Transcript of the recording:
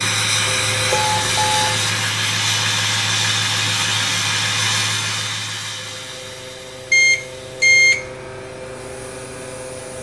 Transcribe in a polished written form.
(no speech)